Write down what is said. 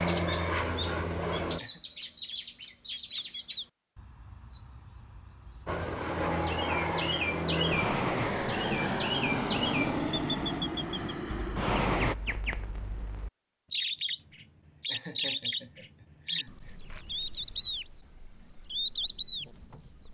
(no speech)